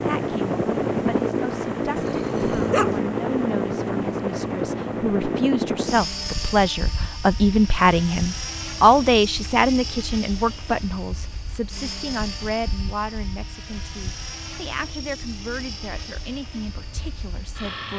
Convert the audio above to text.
attack you, but his most seductive tongue won no notice from his mistress, who refused herself the pleasure of even patting him. All day she sat in the kitchen and worked buttonholes, subsisting on bread and water and Mexican tea. Only after their converted threats or anything in particular said